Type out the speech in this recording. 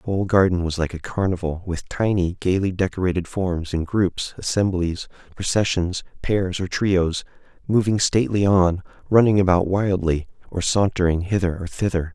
The whole garden was like a carnival, with tiny, gaily decorated forms in groups, assemblies, processions, pairs or trios, moving stately on, running about wildly, or sauntering hither or thither.